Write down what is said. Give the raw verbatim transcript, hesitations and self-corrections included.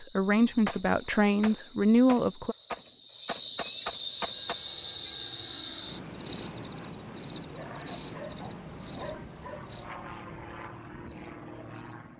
arrangements about trains, renewal of cl-